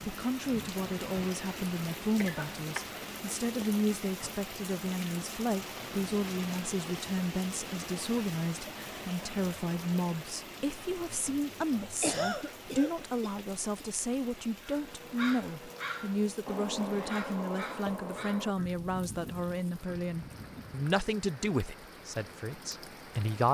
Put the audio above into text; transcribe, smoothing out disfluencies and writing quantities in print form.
But contrary to what had always happened in their former battles, instead of the news they expected of the enemy's flight, these orderly masses returned thence as disorganized and terrified mobs. If you have seen amiss, sir, do not allow yourself to say what you don't know. The news that the Russians were attacking the left flank of the French army aroused that horror in Napoleon. Nothing to do with it, said Fritz, and he got